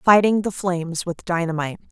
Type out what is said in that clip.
Fighting the Flames with Dynamite.